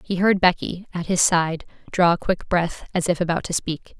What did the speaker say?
He heard Becky, at his side, draw a quick breath as if about to speak.